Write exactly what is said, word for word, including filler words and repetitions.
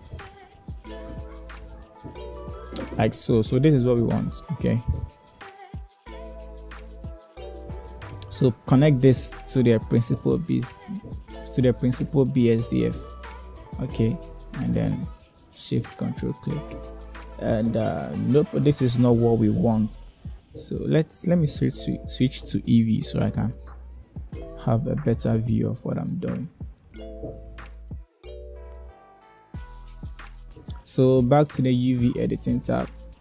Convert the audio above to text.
like so. So this is what we want. Okay, so connect this to their principal B to their principal B S D F. Okay, and then shift control click, and uh, nope, this is not what we want. So let's let me switch to, switch to Eevee so I can have a better view of what I'm doing. So back to the U V editing tab.